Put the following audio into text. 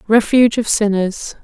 refuge of sinners.